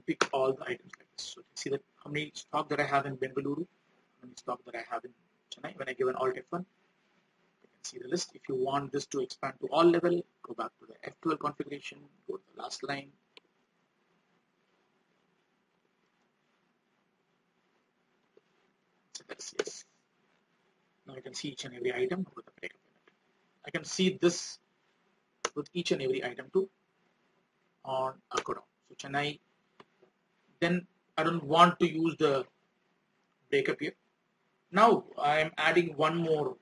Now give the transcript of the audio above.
pick all the items like this. So you can see that how many stock that I have in Bengaluru, how many stock that I have in Chennai. When I give an Alt F1, you can see the list. If you want this to expand to all level, go back to the F12 configuration, go to the last line. So that's yes. Now you can see each and every item with the breakup in it. I can see this with each and every item too on a go down. So Chennai, then I don't want to use the breakup here. Now I am adding one more